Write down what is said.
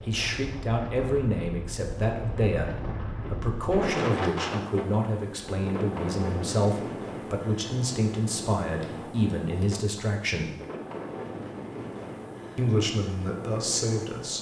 He shrieked out every name except that of Dea, a precaution of which he could not have explained or reasoned himself, but which instinct inspired even in his distraction. Englishman that thus saved us,